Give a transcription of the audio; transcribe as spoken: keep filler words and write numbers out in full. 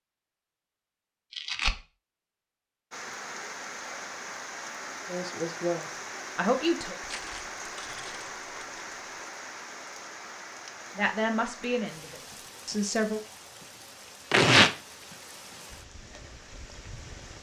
Let's, let's go. I hope you took that there must be an end of it. Since several